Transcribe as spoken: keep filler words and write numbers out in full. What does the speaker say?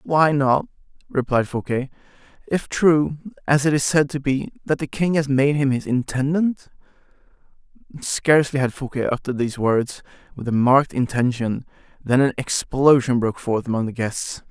"Why not?" replied Fouquet. "If true, as it is said to be, that the king has made him his intendant?" Scarcely had Fouquet uttered these words with a marked intention, then an explosion broke forth among the guests.